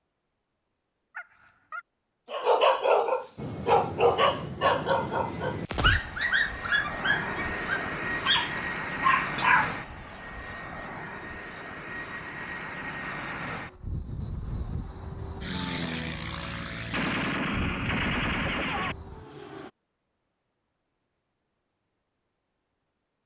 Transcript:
(no speech)